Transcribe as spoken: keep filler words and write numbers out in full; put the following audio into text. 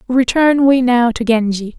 Return we now to Genji.